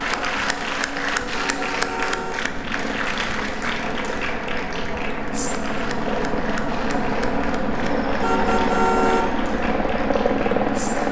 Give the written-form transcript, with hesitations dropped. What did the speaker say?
(no speech)